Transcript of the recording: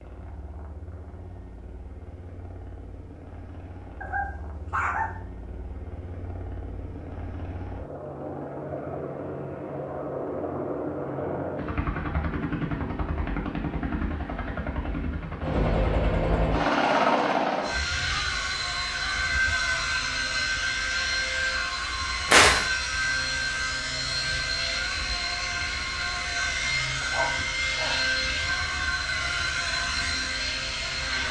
(no speech)